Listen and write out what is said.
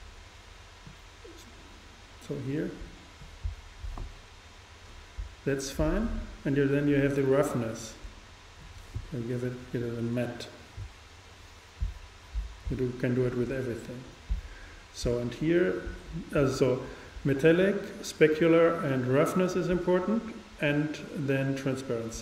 So here, that's fine, and then you have the roughness. You give it a matte. You can do it with everything. So and here, so metallic, specular, and roughness is important, and then transparency.